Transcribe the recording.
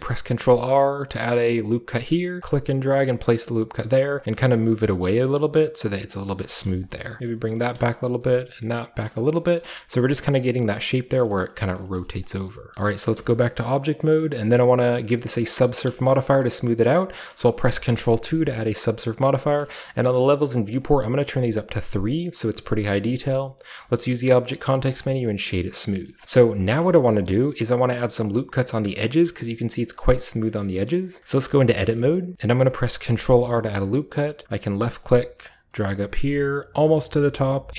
Press Ctrl R to add a loop cut here, click and drag and place the loop cut there, and kind of move it away a little bit so that it's a little bit smooth there. Maybe bring that back a little bit and that back a little bit. So we're just kind of getting that shape there where it kind of rotates over. All right, so let's go back to object mode, and then I want to give this a subsurf modifier to smooth it out. So I'll press Ctrl 2 to add a subsurf modifier, and on the levels and viewport, I'm going to turn these up to 3 so it's pretty high detail. Let's use the object context menu and shade it smooth. So now what I want to do is I want to add some loop cuts on the edges because you can see it's quite smooth on the edges. So let's go into edit mode, and I'm going to press Ctrl R to add a loop cut. I can left click, drag up here almost to the top,